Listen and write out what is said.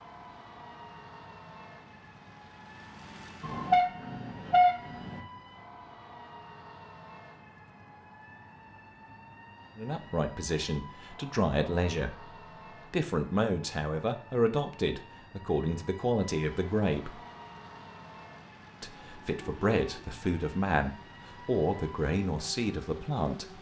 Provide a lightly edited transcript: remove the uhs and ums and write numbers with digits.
An upright position to dry at leisure. Different modes, however, are adopted according to the quality of the grape. Fit for bread, the food of man, or the grain or seed of the plant,